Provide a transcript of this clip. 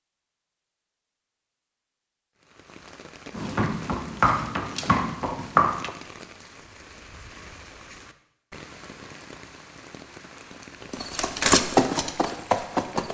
(no speech)